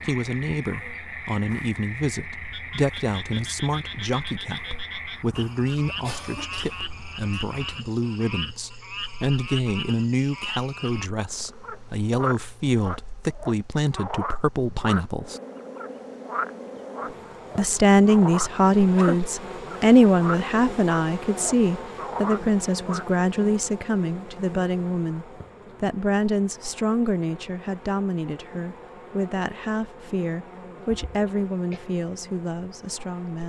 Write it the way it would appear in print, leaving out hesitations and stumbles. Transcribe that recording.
He was a neighbor on an evening visit, decked out in a smart jockey cap with a green ostrich tip and bright blue ribbons, and gay in a new calico dress, a yellow field thickly planted to purple pineapples. Notwithstanding these haughty moods, anyone with half an eye could see that the princess was gradually succumbing to the budding woman, that Brandon's stronger nature had dominated her with that half fear which every woman feels who loves a strong man.